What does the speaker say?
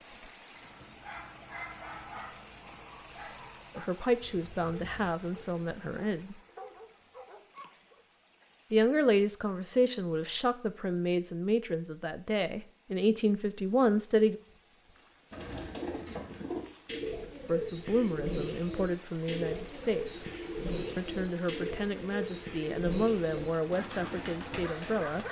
her pipe she was bound to have, and so met her end. The younger lady's conversation would have shocked the prim maids and matrons of that day. In 1851, steady bursts of bloomerism imported from the United States returned to Her Britannic Majesty, and among them were a West African state umbrella,